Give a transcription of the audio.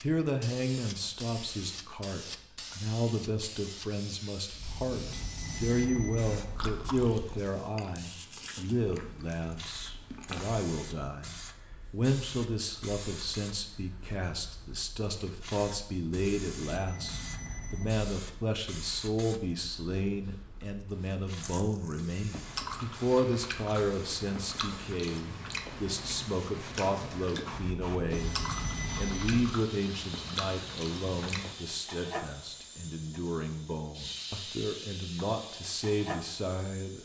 Here the hangman stops his cart. Now the best of friends must part. Fare you well, for ill fare I. Live, lads, but I will die. When shall this slough of sense be cast, this dust of thoughts be laid at last, the man of flesh and soul be slain, and the man of bone remain? Before this fire of sense decay, this smoke of thought blow clean away, and leave with ancient night alone the steadfast and enduring bone. Laughter and naught to say beside,